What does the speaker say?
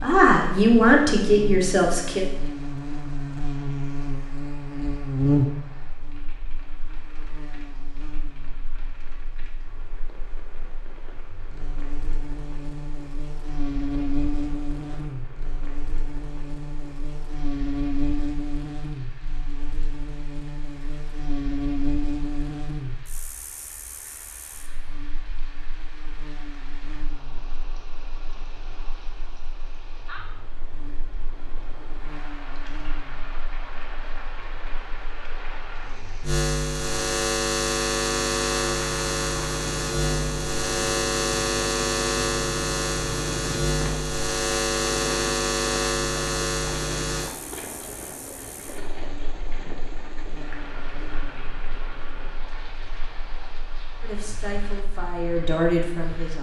You want to get yourselves killed. Stifled fire darted from his eyes.